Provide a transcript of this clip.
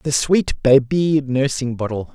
The Sweet Baby nursing bottle.